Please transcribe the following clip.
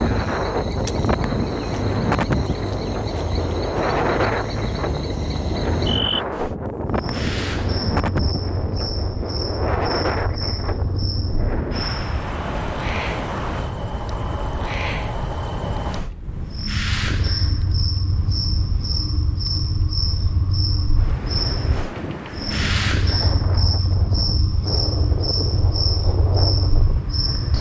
(no speech)